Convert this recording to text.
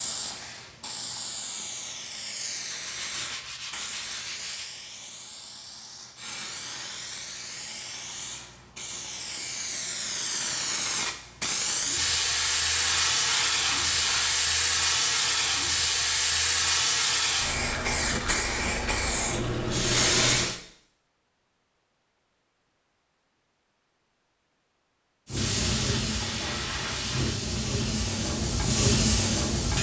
(no speech)